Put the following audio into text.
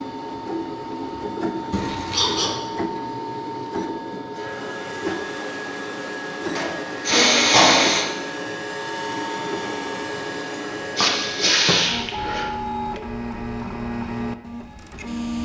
(no speech)